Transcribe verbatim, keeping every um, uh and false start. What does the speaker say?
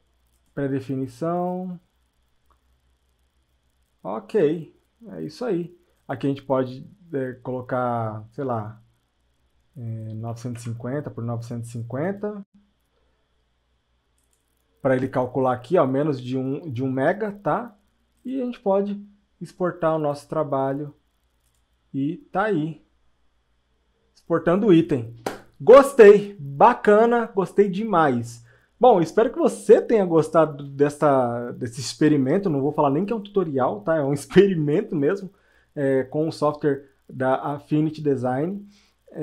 Pré-definição. Ok, é isso aí. Aqui a gente pode é, colocar, sei lá, é, novecentos e cinquenta por novecentos e cinquenta. Para ele calcular aqui, ó, menos de um, de um mega, tá? E a gente pode exportar o nosso trabalho e tá aí. Exportando o item. Gostei, bacana, gostei demais. Bom, espero que você tenha gostado dessa, desse experimento. Não vou falar nem que é um tutorial, tá? É um experimento mesmo, é, com o software da Affinity Design.